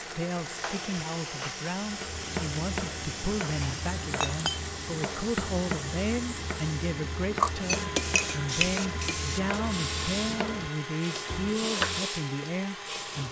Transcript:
tails sticking out of the ground. He wanted to pull them back again, so he caught hold of them and gave a great tug, and then down it came with its heels up in the air, and